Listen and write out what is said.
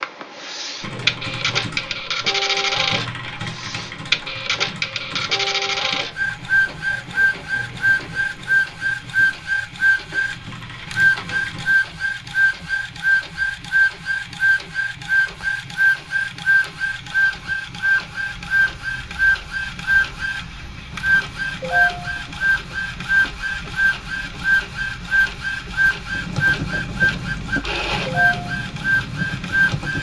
(no speech)